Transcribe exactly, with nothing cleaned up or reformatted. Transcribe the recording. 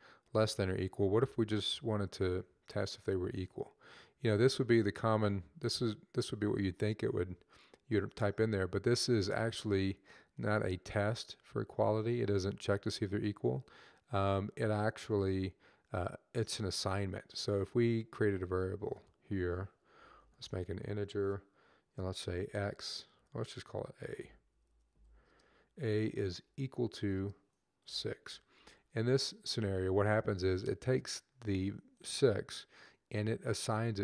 less than or equal. What if we just wanted to test if they were equal? You know, this would be the common, this is this would be what you'd think it would, you'd type in there, but this is actually not a test for equality. It doesn't check to see if they're equal. Um, it actually, uh, it's an assignment. So if we created a variable here, let's make an integer, and let's say x, let's just call it a. A is equal to six. In this scenario, what happens is it takes the six and it assigns it